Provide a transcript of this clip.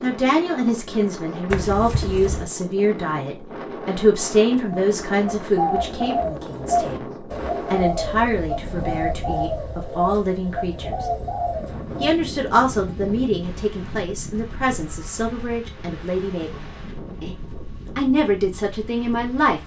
Now Daniel and his kinsmen had resolved to use a severe diet, and to abstain from those kinds of food which came from the king's table, and entirely to forbear to eat of all living creatures. He understood also that the meeting had taken place in the presence of Silverbridge and of Lady Mabel. "I never did such a thing in my life!"